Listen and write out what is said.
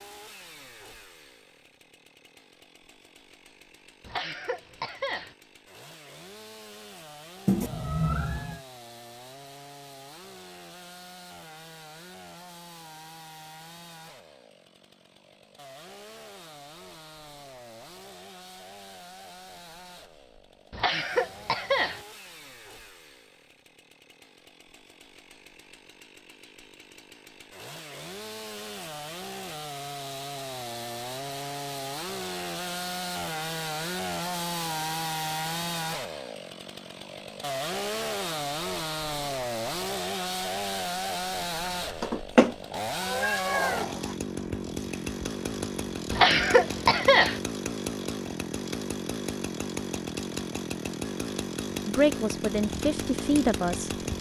Brake was within 50 feet of us.